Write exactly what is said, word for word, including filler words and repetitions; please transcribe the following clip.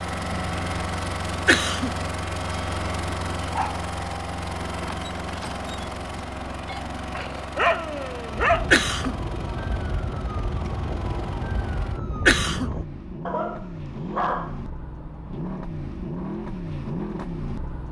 (no speech)